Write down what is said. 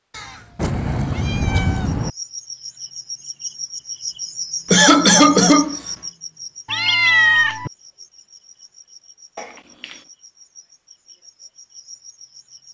(no speech)